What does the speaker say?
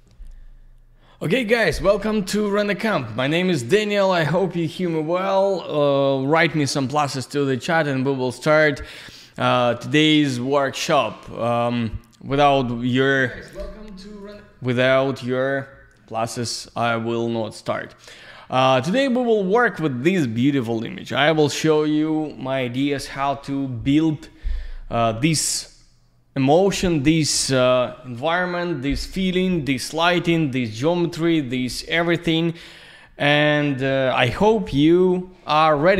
Okay guys, welcome to RenAccount. My name is Daniel, I hope you hear me well. Write me some pluses to the chat and we will start today's workshop. Without your pluses, I will not start. Today we will work with this beautiful image. I will show you my ideas how to build this emotion, this environment, this feeling, this lighting, this geometry, this everything, and I hope you are ready.